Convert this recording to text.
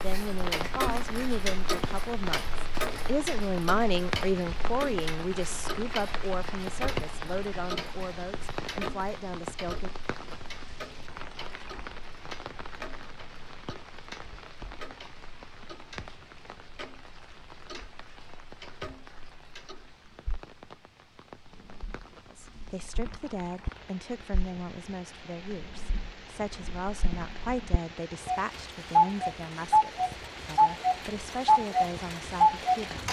Then when the rain falls, we move in for a couple of months. It isn't really mining or even quarrying. We just scoop up ore from the surface, load it onto ore boats, and fly it down to Skelton. They stripped the dead and took from them what was most for their use. Such as were also not quite dead, they dispatched with the ends of their muskets, but especially of those on the south of Cuba.